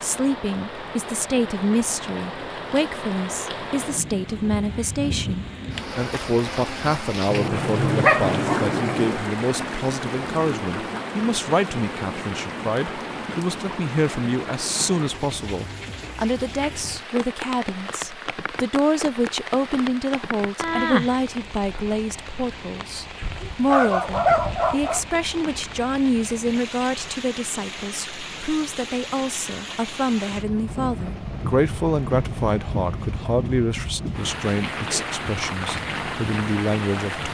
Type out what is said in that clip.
Sleeping is the state of mystery. Wakefulness is the state of manifestation. And it was but half an hour before he left Bath that you gave him the most positive encouragement. "You must write to me, Catherine," she cried. "You must let me hear from you as soon as possible." Under the decks were the cabins, the doors of which opened into the holds and were lighted by glazed portholes. Moreover, the expression which John uses in regard to their disciples proves that they also are from the Heavenly Father. A grateful and gratified heart could hardly restrain its expressions within the language of